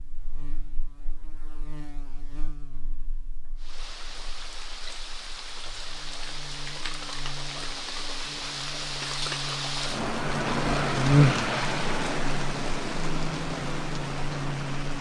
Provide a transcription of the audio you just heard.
(no speech)